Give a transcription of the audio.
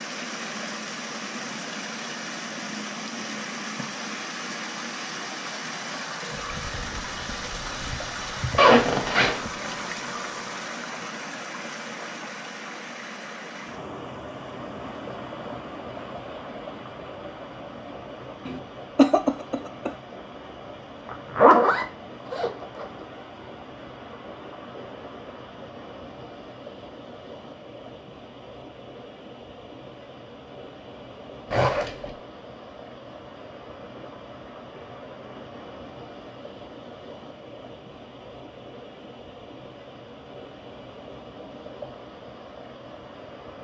(no speech)